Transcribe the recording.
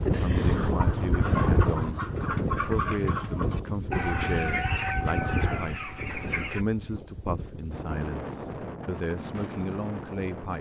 I'm doing quietly with my head down. He appropriates the most comfortable chair, lights his pipe, and commences to puff in silence. We're there smoking a long clay pipe